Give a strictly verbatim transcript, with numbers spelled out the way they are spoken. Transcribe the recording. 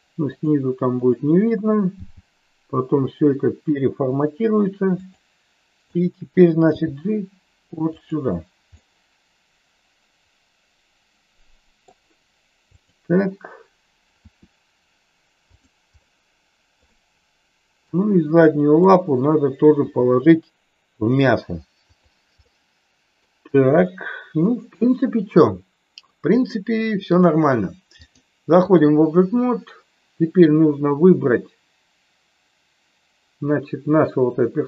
Но снизу там будет не видно. Потом все это переформатируется. И теперь, значит, G вот сюда. Так. Ну и заднюю лапу надо тоже положить в мясо. Так, ну в принципе что? В принципе все нормально. Заходим в Object Mode. Теперь нужно выбрать, значит, нашего вот